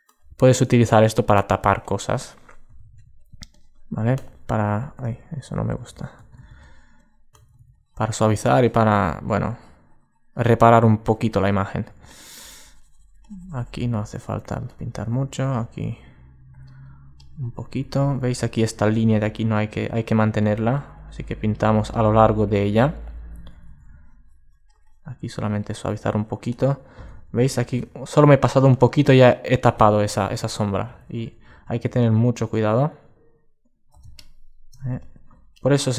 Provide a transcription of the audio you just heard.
puedes utilizar esto para tapar cosas. ¿Vale? Ay, eso no me gusta. Para suavizar y para, bueno, reparar un poquito la imagen. Aquí no hace falta pintar mucho, aquí un poquito. ¿Veis? Aquí esta línea de aquí no hay que mantenerla, así que pintamos a lo largo de ella. Aquí solamente suavizar un poquito. ¿Veis? Aquí solo me he pasado un poquito y ya he tapado esa sombra. Y hay que tener mucho cuidado. Por eso